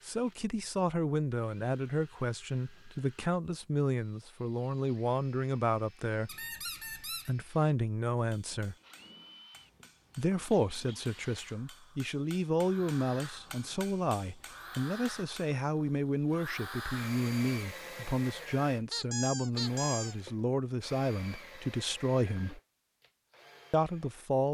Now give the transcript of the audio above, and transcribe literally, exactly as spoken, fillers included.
So Kitty sought her window and added her question to the countless millions forlornly wandering about up there and finding no answer. "Therefore," said Sir Tristram, "ye shall leave all your malice, and so will I, and let us essay how we may win worship between you and me upon this giant Sir Nabon le Noir that is lord of this island, to destroy him." Out of the fall